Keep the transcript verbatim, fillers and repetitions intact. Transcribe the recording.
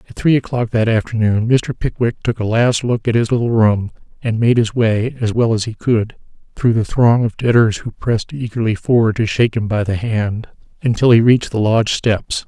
At three o'clock that afternoon, Mister Pickwick took a last look at his little room and made his way, as well as he could, through the throng of debtors who pressed eagerly forward to shake him by the hand, until he reached the lodge steps.